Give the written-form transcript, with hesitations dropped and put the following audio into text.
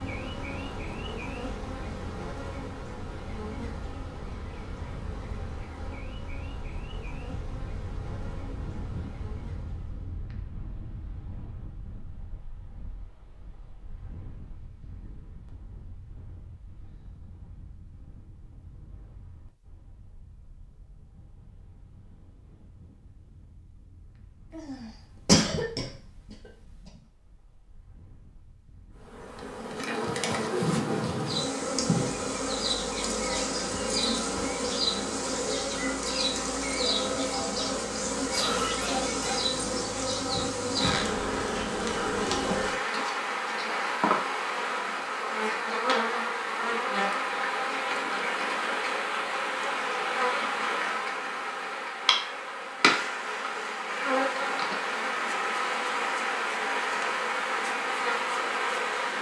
(no speech)